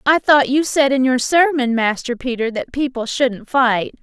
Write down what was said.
I thought you said in your sermon, Master Peter, that people shouldn't fight.